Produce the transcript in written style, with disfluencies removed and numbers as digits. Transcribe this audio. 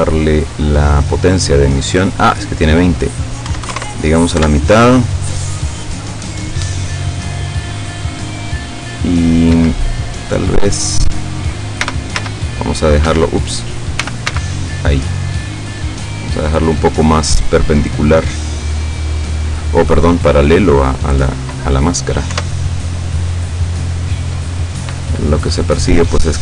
darle la potencia de emisión. Es que tiene 20, digamos a la mitad, y tal vez vamos a dejarlo, ahí vamos a dejarlo un poco más perpendicular, o perdón, paralelo a la máscara. Lo que se persigue pues es